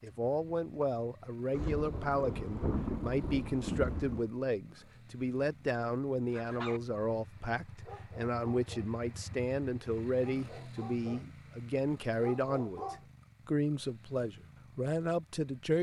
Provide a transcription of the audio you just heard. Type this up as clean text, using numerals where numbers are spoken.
If all went well, a regular pelican might be constructed with legs to be let down when the animals are all packed, and on which it might stand until ready to be again carried onwards. Screams of pleasure ran up to the church.